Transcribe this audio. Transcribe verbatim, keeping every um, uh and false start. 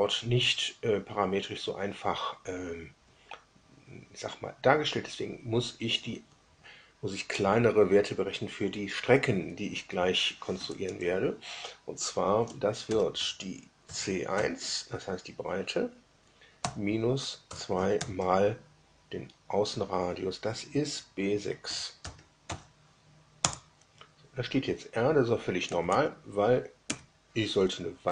nicht äh, parametrisch so einfach äh, ich sag mal, dargestellt. Deswegen muss ich, die, muss ich kleinere Werte berechnen für die Strecken, die ich gleich konstruieren werde. Und zwar, das wird die C eins, das heißt die Breite, minus zwei mal den Außenradius, das ist B sechs. Da steht jetzt R, das ist auch völlig normal, weil ich sollte eine